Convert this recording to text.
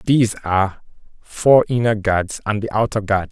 These are 4 inner guards and the outer guard.